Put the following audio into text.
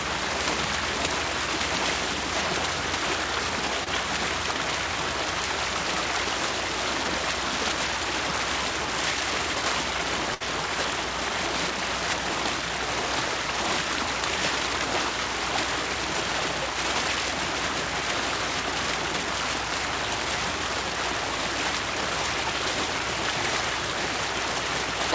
(no speech)